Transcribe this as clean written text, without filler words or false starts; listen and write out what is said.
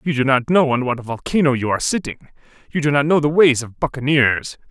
You do not know on what volcano you are sitting. You do not know the ways of buccaneers.